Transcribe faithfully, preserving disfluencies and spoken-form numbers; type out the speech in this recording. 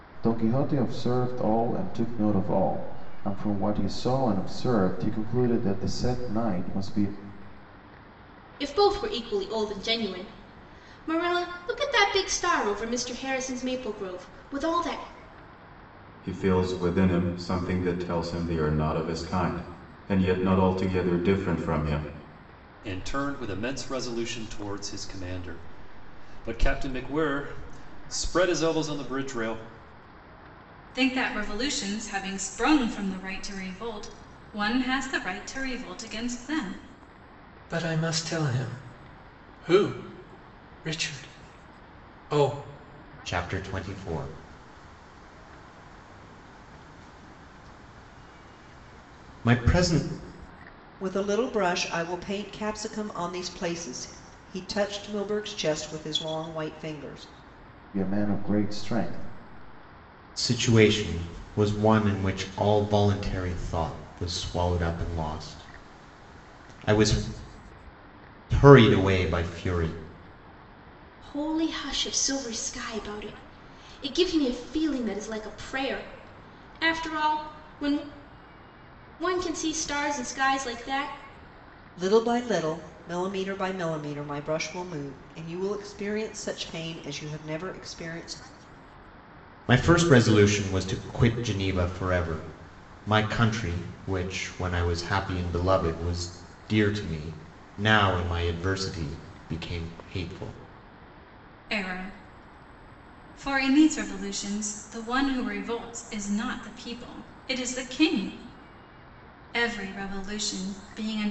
Don Quixote observed all and took note of all, and from what he saw and observed he concluded that the said knight must be... if both were equally old and genuine. Marilla, look at that big star over Mister Harrison's maple grove, with all that... He feels within him something that tells him they are not of his kind, and yet not altogether different from him. And turned with immense resolution towards his commander. But Captain MacWhirr spread his elbows on the bridge rail. Think that revolutions, having sprung from the right to revolt, one has the right to revolt against them. But I must tell him. Who? Richard. Oh. Chapter twenty-four. My present... With a little brush I will paint capsicum on these places. He touched Milburgh's chest with his long white fingers. Be a man of great strength. Situation was one in which all voluntary thought was swallowed up and lost. I was hurried away by fury. Holy hush of silver sky about it. It gives me a feeling that is like a prayer. After all, when one can see stars and skies like that. Little by little, millimeter by millimeter, my brush will move, and you will experience such pain as you have never experienced. My first resolution was to quit Geneva forever. My country, which, when I was happy and beloved, was dear to me, now in my adversity became hateful. Error. For in these revolutions, the one who revolts is not the people, it is the king. Every revolution, being